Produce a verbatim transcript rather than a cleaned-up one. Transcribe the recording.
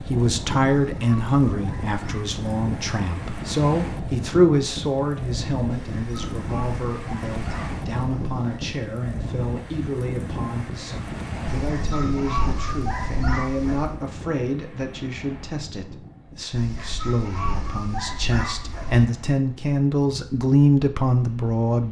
He was tired and hungry after his long tramp. So he threw his sword, his helmet, and his revolver belt down upon a chair and fell eagerly upon his supper. What I tell you is the truth, and I am not afraid that you should test it. It sank slowly upon his chest, and the ten candles gleamed upon the broad